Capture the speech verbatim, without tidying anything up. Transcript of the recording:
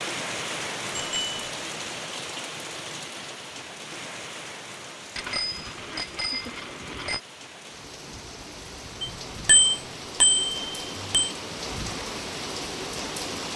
(no speech)